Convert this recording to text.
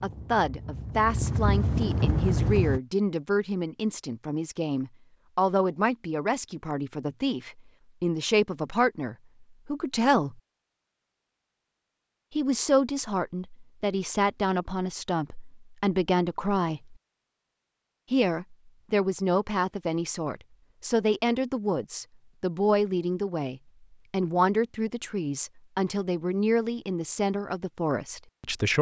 A thud of fast-flying feet in his rear didn't divert him an instant from his game, although it might be a rescue party for the thief, in the shape of a partner. Who could tell? He was so disheartened that he sat down upon a stump and began to cry. Here there was no path of any sort, so they entered the woods, the boy leading the way, and wandered through the trees until they were nearly in the center of the forest.